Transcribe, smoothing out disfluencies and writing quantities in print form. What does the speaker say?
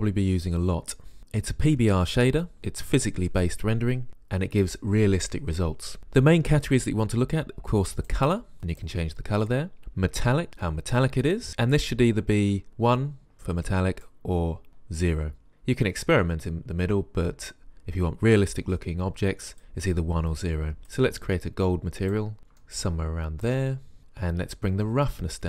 probably be using a lot. It's a PBR shader, it's physically based rendering, and it gives realistic results. The main categories that you want to look at, of course, the color, and you can change the color there. Metallic, how metallic it is, and this should either be 1 for metallic or 0. You can experiment in the middle, but if you want realistic looking objects, it's either 1 or 0. So let's create a gold material somewhere around there, and let's bring the roughness down.